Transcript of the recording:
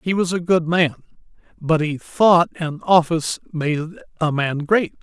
He was a good man, but he thought an office made a man great.